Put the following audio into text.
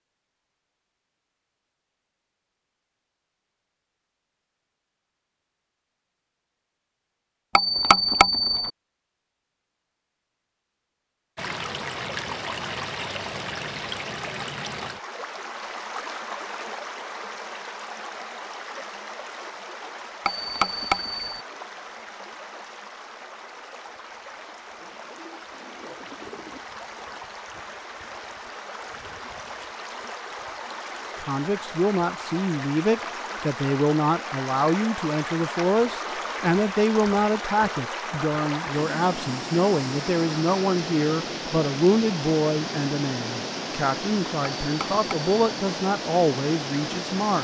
Convicts will not see you leave it, that they will not allow you to enter the forest, and that they will not attack it during your absence, knowing that there is no one here but a wounded boy and a man. "Captain," cried Pencroft, "a bullet does not always reach its mark.